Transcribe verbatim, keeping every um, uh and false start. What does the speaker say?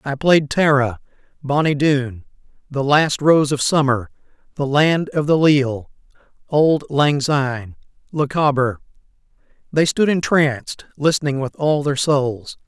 I played Tara, Bonnie Doon, The Last Rose of Summer, The Land of the Leal, Auld Lang Syne, Lochaber. They stood entranced, listening with all their souls.